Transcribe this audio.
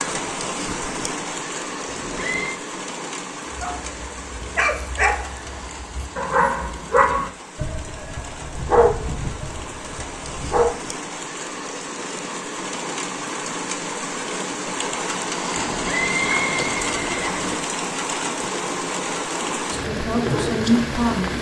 Otus se nyt on.